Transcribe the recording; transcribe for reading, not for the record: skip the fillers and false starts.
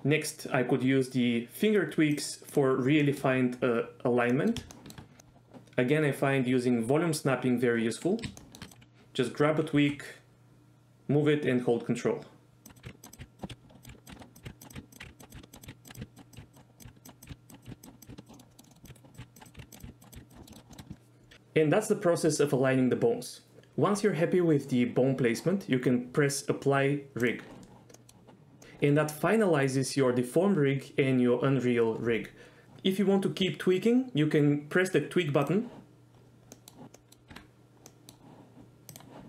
Next, I could use the finger tweaks for really fine alignment. Again, I find using volume snapping very useful. Just grab a tweak, move it and hold Control. And that's the process of aligning the bones. Once you're happy with the bone placement, you can press Apply Rig. And that finalizes your deformed rig and your unreal rig. If you want to keep tweaking, you can press the tweak button.